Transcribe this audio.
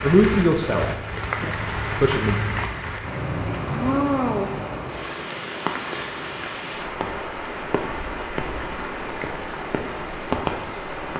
Remove yourself. Push it in. Wow.